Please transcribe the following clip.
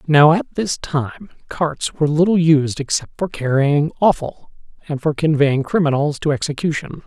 Now at this time, carts were little used except for carrying offal and for conveying criminals to execution.